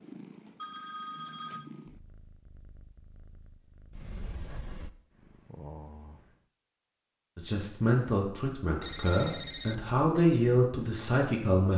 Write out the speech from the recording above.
Just mental treatment occur and how they yield to the psychical